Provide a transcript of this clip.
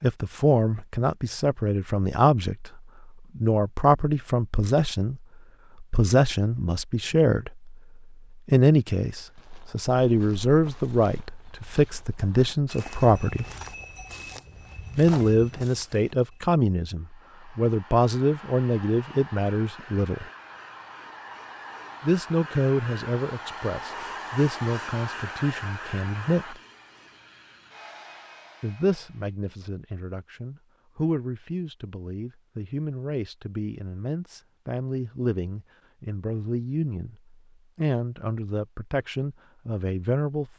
If the form cannot be separated from the object, nor property from possession, possession must be shared. In any case, society reserves the right to fix the conditions of property. Men lived in a state of communism. Whether positive or negative, it matters little. This no code has ever expressed. This no constitution can admit. With this magnificent introduction, who would refuse to believe the human race to be an immense family living in brotherly union, and under the protection of a venerable